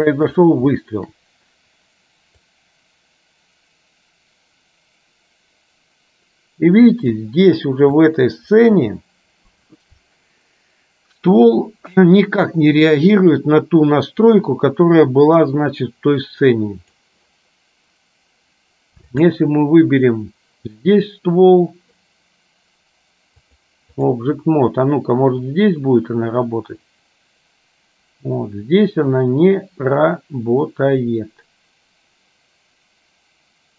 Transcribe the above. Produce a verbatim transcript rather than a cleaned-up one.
Произошел выстрел. И видите, здесь уже в этой сцене ствол никак не реагирует на ту настройку, которая была, значит, в той сцене. Если мы выберем здесь ствол, Object Mode, а ну-ка, может здесь будет она работать? Вот, здесь она не работает.